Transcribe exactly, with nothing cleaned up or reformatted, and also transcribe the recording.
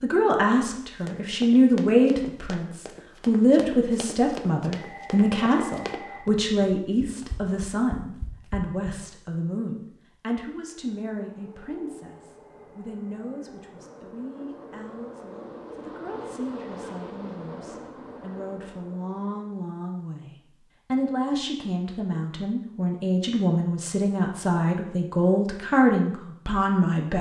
The girl asked her if she knew the way to the prince who lived with his stepmother in the castle, which lay east of the sun and west of the moon, and who was to marry a princess with a nose which was three ells long. So the girl seated herself on the horse and rode for a long, long way. And at last she came to the mountain where an aged woman was sitting outside with a gold carding upon my back.